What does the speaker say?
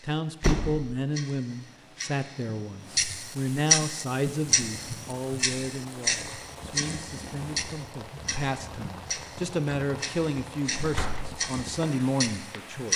Townspeople, men and women, sat there once. Were now sides of beef, all red and raw, swings suspended from hook, pastime, just a matter of killing a few persons on a Sunday morning for choice.